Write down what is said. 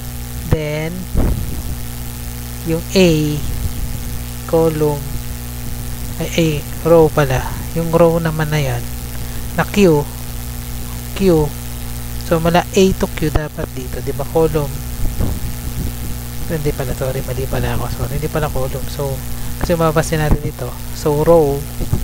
Then, yung A column, ay A, row pala. Yung row naman na yan, na Q. So, mula A to Q dapat dito. Diba? Column. Hindi pala, sorry. Mali pala ako. Sorry, hindi pala column. So, kasi mababasin natin dito. So, row